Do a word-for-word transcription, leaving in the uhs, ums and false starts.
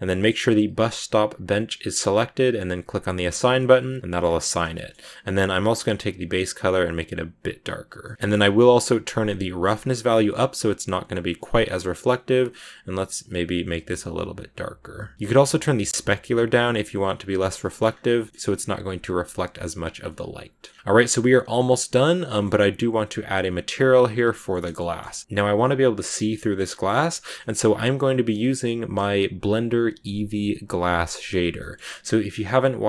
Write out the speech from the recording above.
and then make sure the bus stop bench is selected, and then click on the assign button, and that'll assign it. And then I'm also going to take the base color and make it a bit darker. And then I will also turn the roughness value up so it's not going to be quite as reflective, and let's maybe make this a little bit darker. You could also turn the specular down if you want it to be less reflective, so it's not going to reflect as much of the light. Alright, so we are almost done, um, but I do want to add a material here for the glass. Now I want to be able to see through this glass, and so I'm going to be using my Blender Eevee glass shader. So if you haven't watched